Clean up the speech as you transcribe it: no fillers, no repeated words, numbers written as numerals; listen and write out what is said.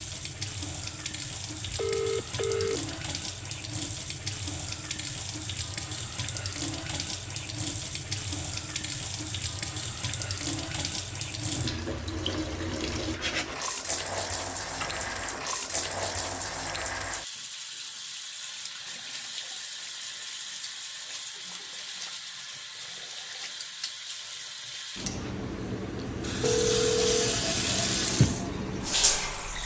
(no speech)